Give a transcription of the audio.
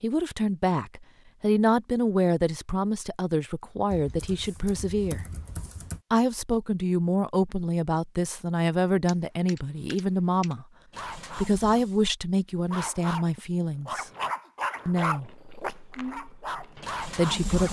He would have turned back had he not been aware that his promise to others required that he should persevere. I have spoken to you more openly about this than I have ever done to anybody, even to Mama, because I have wished to make you understand my feelings. No. Then she put up